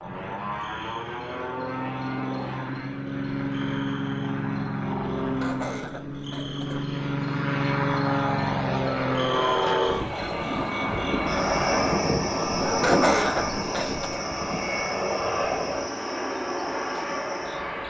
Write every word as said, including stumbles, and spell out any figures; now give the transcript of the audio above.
(no speech)